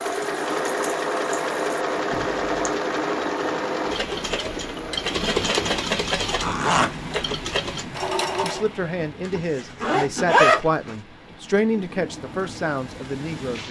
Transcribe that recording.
She slipped her hand into his, and they sat there quietly, straining to catch the first sounds of the Negro's